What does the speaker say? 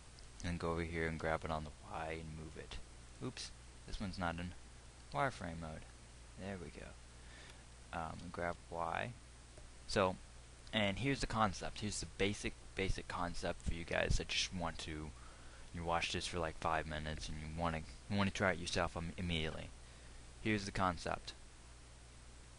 and go over here and grab it on the Y and move it. Oops, this one's not in wireframe mode. There we go. Grab Y. So, and here's the concept. Here's the basic concept for you guys that just want to, you watch this for like 5 minutes and you want to try it yourself immediately. Here's the concept.